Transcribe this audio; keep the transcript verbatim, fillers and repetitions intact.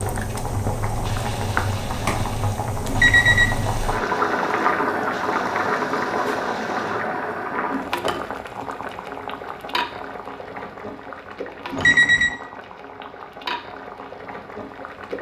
(no speech)